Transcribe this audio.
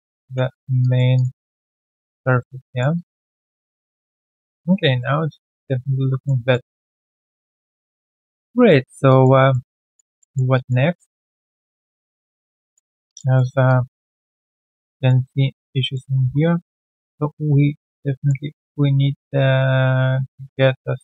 the main surface. Yeah. Okay, now it's definitely looking better. Great. So what next? As you can see issues in here. So we need to get a